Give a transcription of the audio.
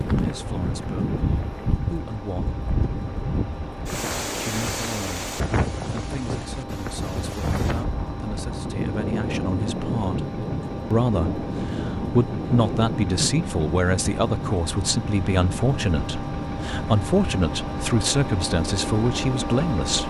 Miss Florence Poe, who and what? She left alone, and things had settled themselves for her without the necessity of any action on his part. Rather, would not that be deceitful, whereas the other course would simply be unfortunate? Unfortunate through circumstances for which he was blameless.